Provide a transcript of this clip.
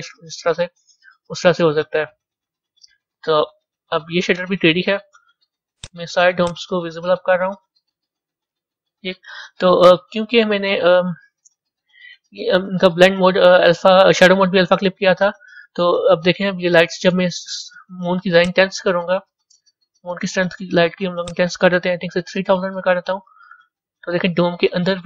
इस तरह से, उस तरह से हो सकता है। तो अब ये शेडर भी रेडी है, मैं सारे डोम्स को विजिबल अप कर रहा हूँ। ठीक, तो क्योंकि मैंने इनका blend mode alpha, shadow mode भी अल्फा क्लिप किया था, तो अब देखें अब ये लाइट्स जब मैं मून की ज़्यादा इंटेंस करूँगा, मून की स्ट्रेंथ की लाइट की हम लोग इंटेंस कर देते हैं, आई थिंक से 3000 में कर देता हूँ, तो देखें डोम के अंदर